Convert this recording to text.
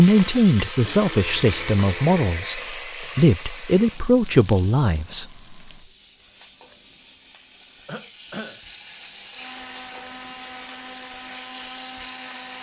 maintained the selfish system of morals, lived irreproachable lives.